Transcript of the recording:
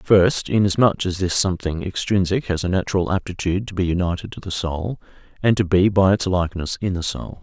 First, inasmuch as this something extrinsic has a natural aptitude to be united to the soul, and to be by its likeness in the soul.